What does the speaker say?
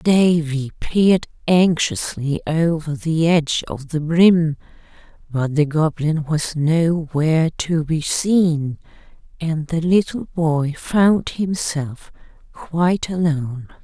Davy peered anxiously over the edge of the brim, but the goblin was nowhere to be seen, and the little boy found himself quite alone.